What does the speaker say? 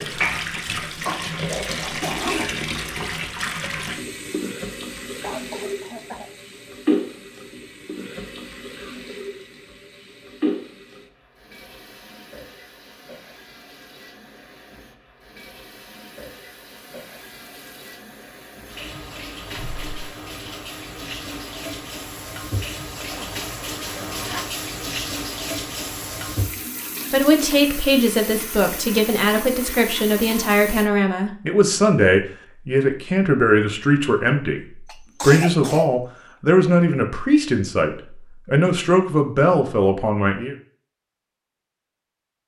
But it would take pages of this book to give an adequate description of the entire panorama. It was Sunday, yet at Canterbury the streets were empty. Strangest of all, there was not even a priest in sight, and no stroke of a bell fell upon my ear.